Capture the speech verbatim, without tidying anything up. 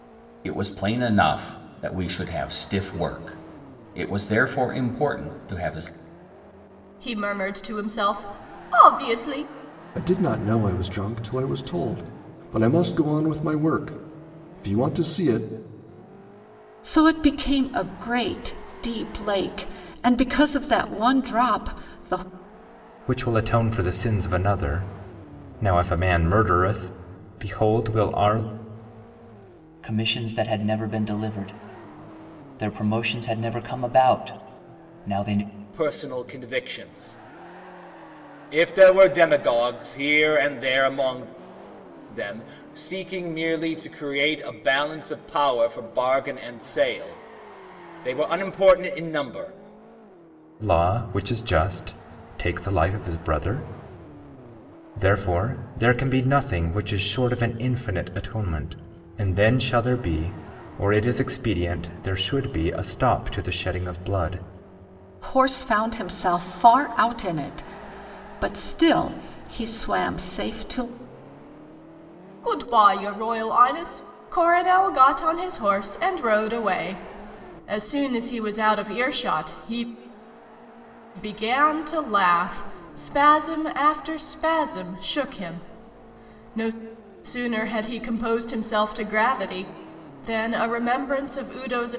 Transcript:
It was plain enough that we should have stiff work. It was therefore important to have his... He murmured to himself, obviously. I did not know I was drunk till I was told, but I must go on with my work. If you want to see it... So it became a great, deep lake, and because of that one drop, the... Which will atone for the sins of another. Now if a man murdereth, behold, will our... Commissions that had never been delivered. Their promotions had never come about. Now they knew... Personal convictions. If there were demagogues here and there among them, seeking merely to create a balance of power for bargain and sale, they were unimportant in number. Law, which is just, takes the life of his brother. Therefore, there can be nothing which is short of an infinite atonement. And then shall there be, or it is expedient there should be, a stop to the shedding of blood. Horse found himself far out in it, but still he swam safe till... Goodbye, your Royal Highness. Coronel got on his horse and rode away. As soon as he was out of earshot, he began to laugh. Spasm after spasm shook him. No sooner had he composed himself to gravity than a remembrance of Udo's